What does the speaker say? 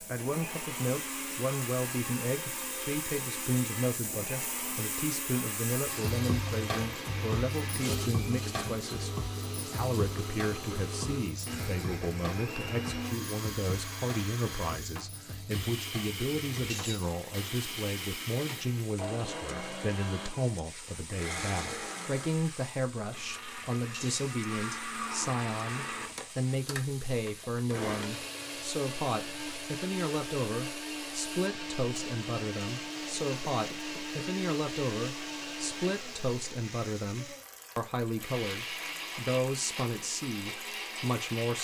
Add 1 cup of milk, 1 well-beaten egg, 3 tablespoons of melted butter, and a teaspoon of vanilla or lemon flavouring, or a level teaspoon of mixed spices. Alaric appears to have seized the favourable moment to execute one of those party enterprises in which the abilities of a general are displayed with more genuine lustre than in the tumult of a day of battle. Breaking the hairbrush on the disobedient scion, then making him pay for a new one. Serve hot. If any are left over, split, toast, and butter them. Serve hot. If any are left over, split, toast, and butter them. Are highly colored. Those spun at sea, much more